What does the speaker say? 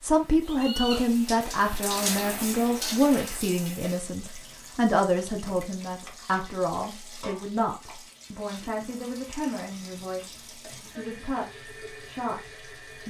Some people had told him that, after all, American girls were exceedingly innocent, and others had told him that, after all, they would not. Bourne fancied there was a tremor in her voice. She was cut, shot,